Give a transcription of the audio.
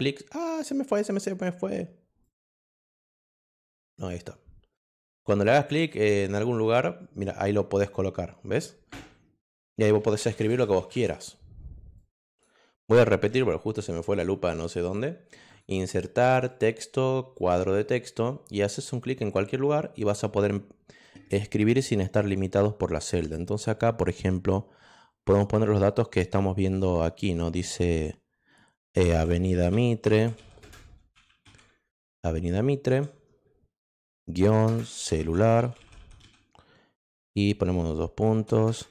clics. ¡Ah! Se me fue. No, ahí está. Cuando le hagas clic en algún lugar, mira, ahí lo podés colocar, ¿ves? Y ahí vos podés escribir lo que vos quieras. Voy a repetir, porque justo se me fue la lupa no sé dónde. Insertar texto, cuadro de texto, y haces un clic en cualquier lugar y vas a poder escribir sin estar limitados por la celda. Entonces acá, por ejemplo, podemos poner los datos que estamos viendo aquí, ¿no? Dice Avenida Mitre, guión celular, y ponemos 2 puntos,